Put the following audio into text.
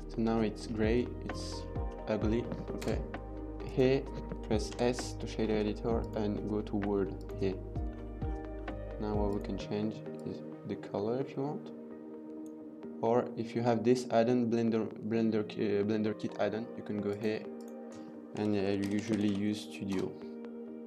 So now it's gray, it's ugly. Okay. Here, press S to shader editor and go to word here. Now what we can change is the color if you want. Or if you have this add-on, Blender Kit add-on, you can go here and you usually use Studio.